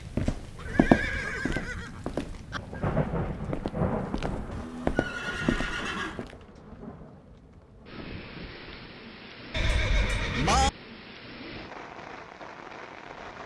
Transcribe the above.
(no speech)